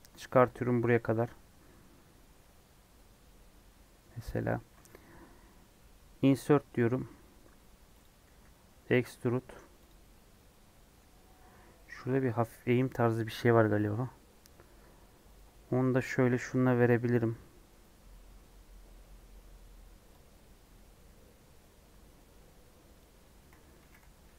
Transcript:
çıkartıyorum buraya kadar. Mesela insert diyorum. Extrude. Şurada bir hafif eğim tarzı bir şey var galiba. Onu da şöyle şununla verebilirim.